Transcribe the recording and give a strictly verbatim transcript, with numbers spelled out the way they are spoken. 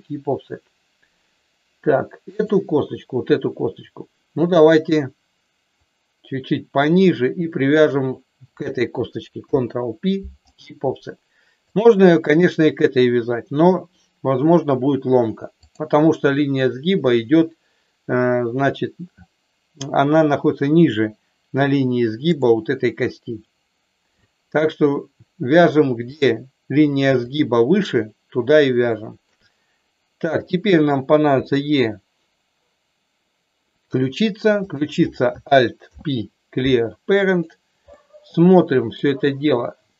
keep offset. Так, эту косточку, вот эту косточку, ну давайте чуть-чуть пониже и привяжем к этой косточке. контрол-P, keep offset. Можно ее, конечно, и к этой вязать, но, возможно, будет ломка. Потому что линия сгиба идет, э, значит, она находится ниже на линии сгиба вот этой кости. Так что вяжем, где линия сгиба выше, туда и вяжем. Так, теперь нам понадобится E ключица, ключица Alt-P Clear Parent. Смотрим все это дело